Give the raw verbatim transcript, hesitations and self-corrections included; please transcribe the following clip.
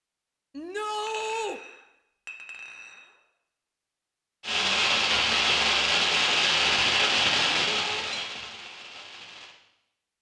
No!